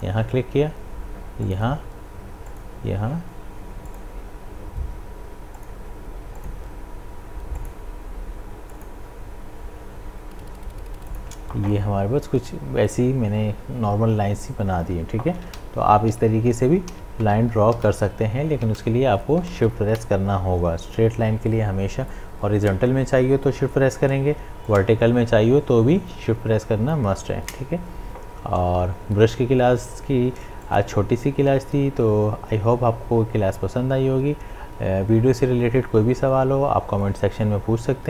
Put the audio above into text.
यहाँ क्लिक किया, यहाँ यहाँ ये हमारे पास कुछ ऐसी ही मैंने नॉर्मल लाइन्स ही बना दी है। ठीक है, तो आप इस तरीके से भी लाइन ड्रॉ कर सकते हैं, लेकिन उसके लिए आपको शिफ्ट प्रेस करना होगा। स्ट्रेट लाइन के लिए हमेशा हॉरिजॉन्टल में चाहिए तो शिफ्ट प्रेस करेंगे, वर्टिकल में चाहिए तो भी शिफ्ट प्रेस करना मस्ट है। ठीक है, और ब्रश की क्लास की आज छोटी सी क्लास थी, तो आई होप आपको क्लास पसंद आई होगी। वीडियो से रिलेटेड कोई भी सवाल हो आप कमेंट सेक्शन में पूछ सकते हैं।